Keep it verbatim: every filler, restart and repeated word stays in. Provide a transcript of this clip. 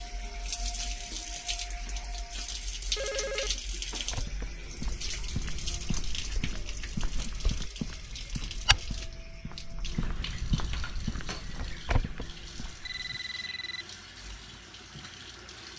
(no speech)